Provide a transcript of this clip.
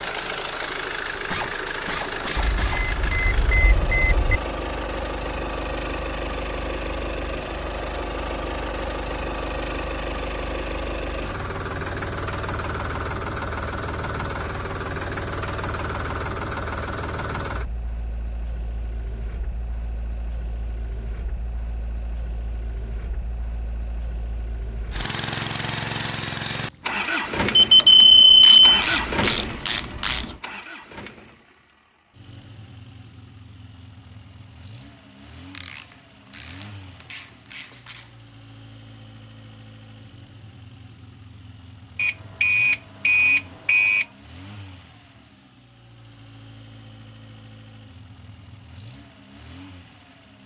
(no speech)